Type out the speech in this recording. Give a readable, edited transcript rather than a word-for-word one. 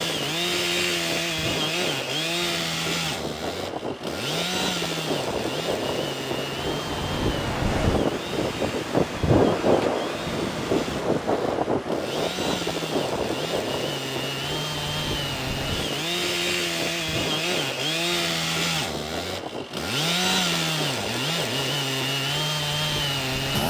(no speech)